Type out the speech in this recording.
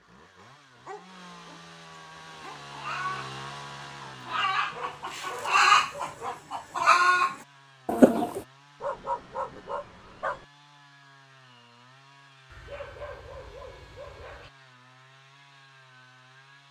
(no speech)